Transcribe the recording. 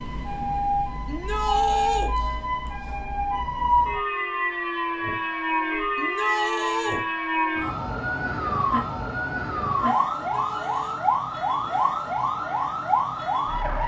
No! No! No!